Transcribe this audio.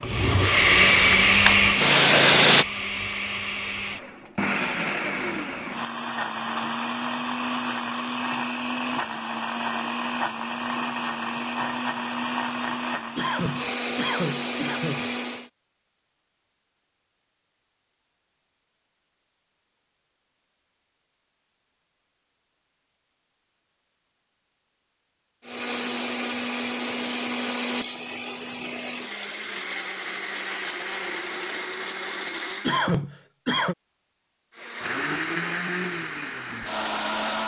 (no speech)